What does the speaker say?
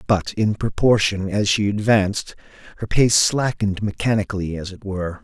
but in proportion as she advanced, her pace slackened mechanically, as it were.